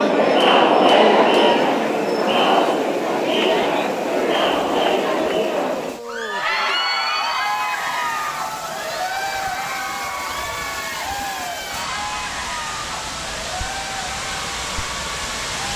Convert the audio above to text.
(no speech)